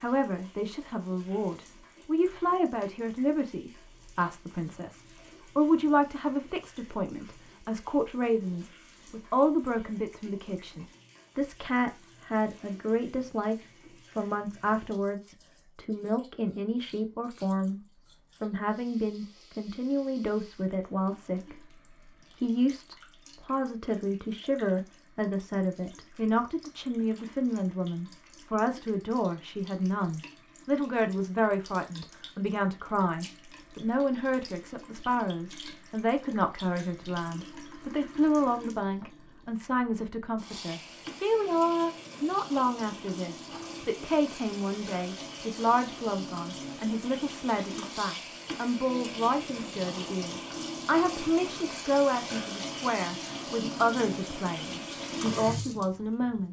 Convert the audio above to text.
However, they should have a reward. "Will you fly about here at liberty?" asked the Princess, "or would you like to have a fixed appointment as court ravens with all the broken bits from the kitchen?" This cat had a great dislike for months afterwards to milk in any shape or form, from having been continually dosed with it while sick. He used positively to shiver at the sight of it. They knocked at the chimney of the Finland woman, for as to a door she had none. Little Gerda was very frightened and began to cry, but no one heard her except the sparrows, and they could not carry her to land, but they flew along the bank and sang as if to comfort her. Here we are! Not long after this, but Kay came one day with large gloves on and his little sled at his back, and bawled right into Gerda's ear, "I have permission to go out into the square where the others are playing," and off he was in a moment.